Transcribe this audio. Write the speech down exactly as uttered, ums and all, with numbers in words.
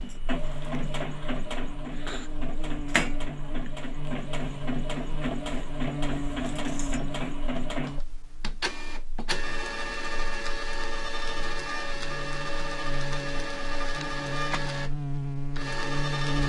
(no speech)